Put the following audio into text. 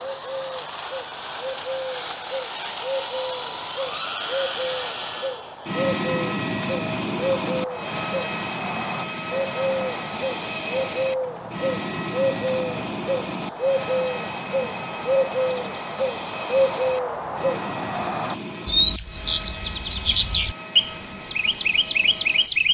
(no speech)